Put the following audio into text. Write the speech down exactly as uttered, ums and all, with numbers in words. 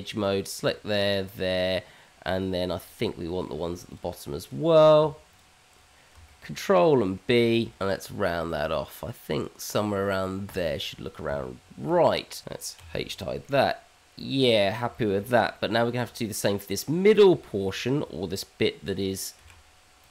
edge mode, select there, there, and then I think we want the ones at the bottom as well. Control and B, and let's round that off. I think somewhere around there should look around right. Let's H-tide that. Yeah, happy with that. But now we're going to have to do the same for this middle portion, or this bit that is